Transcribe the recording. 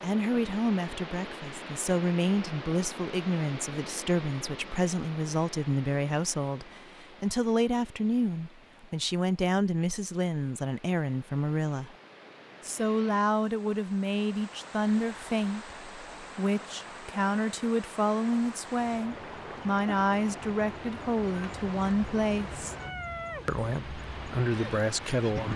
Anne hurried home after breakfast, and so remained in blissful ignorance of the disturbance which presently resulted in the Barry household, until the late afternoon, when she went down to Mrs. Lynde's on an errand for Marilla. So loud it would have made each thunder faint, which, counter to it following its way, mine eyes directed wholly to one place. Lamp under the brass kettle on